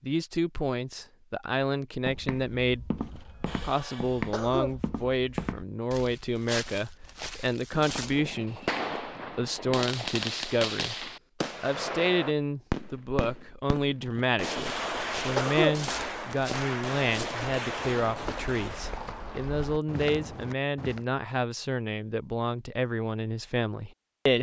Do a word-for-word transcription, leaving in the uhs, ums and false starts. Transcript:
These two points, the island connection that made possible the long voyage from Norway to America, and the contribution of Storm to discovery. I've stated in the book only dramatically. When a man got new land, he had to clear off the trees. In those olden days, a man did not have a surname that belonged to everyone in his family.